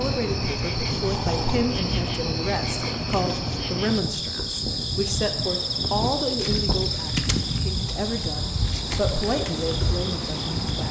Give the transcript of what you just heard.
celebrated paper put forth by him and Hampden and the rest, called The Remonstrance, which set forth all the illegal acts the king had ever done, but politely laid the blame of them on his back.